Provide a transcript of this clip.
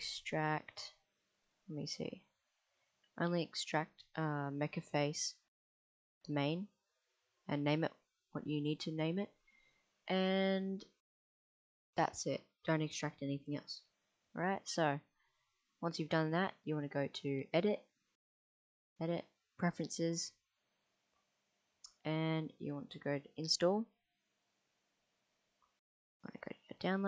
extract, let me see, only extract mecha face main and name it what you need to name it, and that's it. Don't extract anything else. Alright, so once you've done that, you want to go to edit, preferences, and you want to go to install. You want to go to your download.